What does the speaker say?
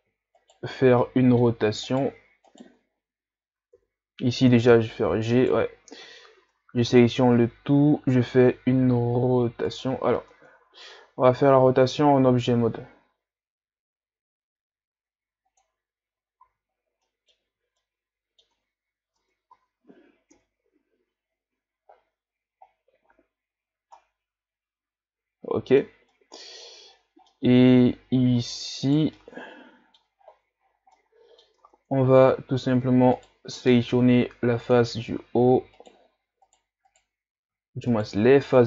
faire une rotation. Ici déjà je vais faire G, ouais. Je sélectionne le tout, je fais une rotation. Alors, on va faire la rotation en objet mode. Ok. Et ici, on va tout simplement sélectionner la face du haut, du moins les faces